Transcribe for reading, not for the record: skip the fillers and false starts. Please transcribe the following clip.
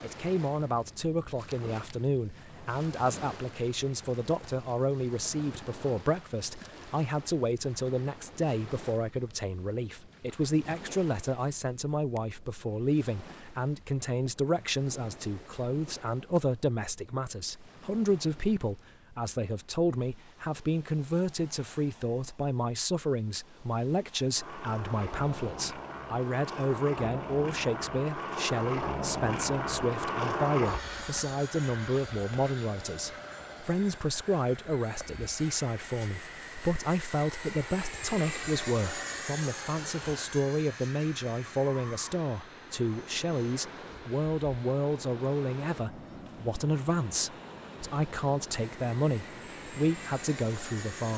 It came on about 2 o'clock in the afternoon, and as applications for the doctor are only received before breakfast, I had to wait until the next day before I could obtain relief. It was the extra letter I sent to my wife before leaving, and contains directions as to clothes and other domestic matters. Hundreds of people, as they have told me, have been converted to free thought by my sufferings, my lectures, and my pamphlets. I read over again all Shakespeare, Shelley, Spencer, Swift, and Byron, besides a number of more modern writers. Friends prescribed a rest at the seaside for me, but I felt that the best tonic was work. From the fanciful story of the Magi following a star, to Shelley's "World on worlds are rolling ever," what an advance! But I can't take their money. We had to go through the farm.